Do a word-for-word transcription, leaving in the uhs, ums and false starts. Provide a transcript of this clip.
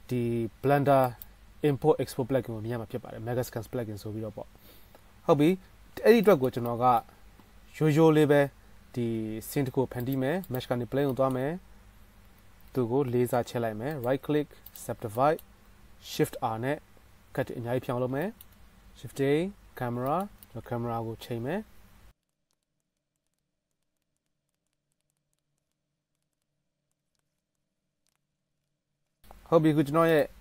the Blender import export plugin ကိုမြင်ရမှာဖြစ်ပါတယ် Megascans plugin ဆိုပြီးတော့ပေါ့ဟုတ်ပြီအဲ့ဒီအတွက်ကိုကျွန်တော်ကရိုးရိုးလေးပဲဒီ scene တစ်ခုဖန်တီးမယ် mesh ကနေ plane ကိုသွားမယ်သူကိုလေးစားချက်လိုက်မယ် right click subdivide shift R နဲ့ cut အများကြီးဖြောင်းလုပ်မယ် shift A camera camera ကိုချိန်မယ်ဟုတ်ပြီခုကျွန်တော်ရဲ့